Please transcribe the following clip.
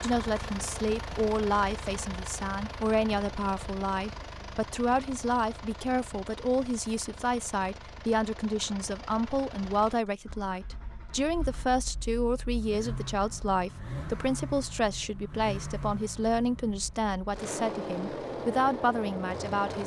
Do not let him sleep or lie facing the sun or any other powerful light, but throughout his life be careful that all his use of thy sight be under conditions of ample and well-directed light. During the first 2 or 3 years of the child's life, the principal stress should be placed upon his learning to understand what is said to him, without bothering much about his